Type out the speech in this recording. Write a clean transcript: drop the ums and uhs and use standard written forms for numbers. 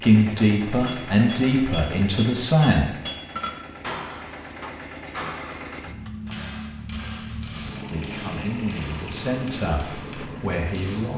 Looking deeper and deeper into the sand. Becoming near the center, where he rocks.